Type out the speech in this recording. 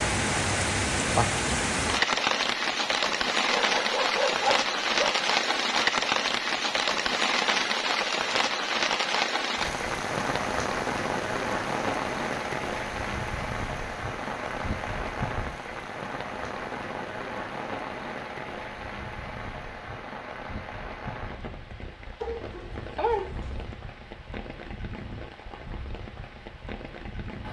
(no speech)